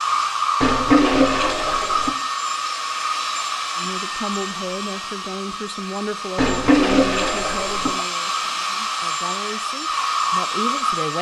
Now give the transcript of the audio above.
May the tumbled head, after going through some wonderful efforts, not even today.